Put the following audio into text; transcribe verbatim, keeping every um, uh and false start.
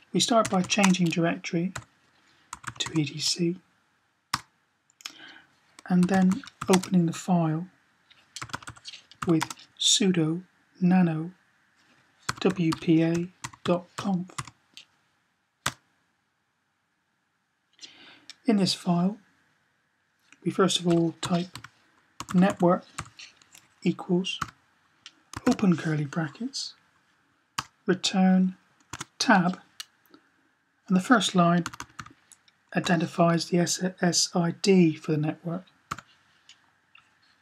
We start by changing directory to E D C and then opening the file with sudo nano wpa.conf. In this file, we first of all type network equals open curly brackets, return tab, and the first line identifies the S S I D for the network.